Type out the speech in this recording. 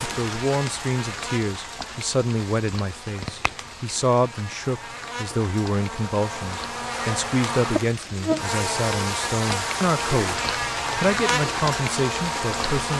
Those warm streams of tears, he suddenly wetted my face. He sobbed and shook as though he were in convulsions, and squeezed up against me as I sat on the stone. "In our code, could I get much compensation for a person